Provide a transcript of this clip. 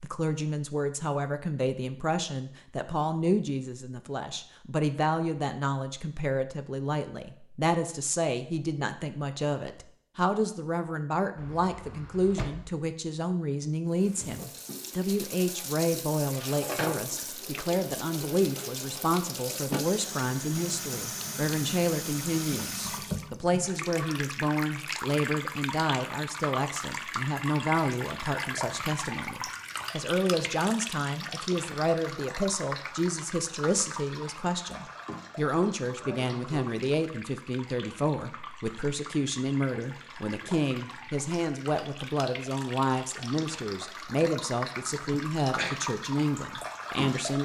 The clergyman's words, however, convey the impression that Paul knew Jesus in the flesh, but he valued that knowledge comparatively lightly. That is to say, he did not think much of it. How does the Reverend Barton like the conclusion to which his own reasoning leads him? W.H. Ray Boyle of Lake Forest declared that unbelief was responsible for the worst crimes in history. Reverend Shaler continues, the places where he was born, labored, and died are still extant and have no value apart from such testimony. As early as John's time, if he is the writer of the epistle, Jesus' historicity was questioned. Your own church began with Henry VIII in 1534, with persecution and murder, when the king, his hands wet with the blood of his own wives and ministers, made himself the supreme head of the church in England. Anderson